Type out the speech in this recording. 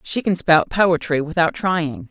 She can spout poetry without trying.